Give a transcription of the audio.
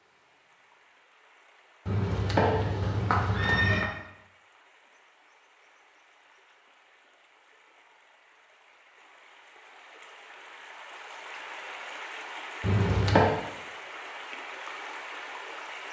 (no speech)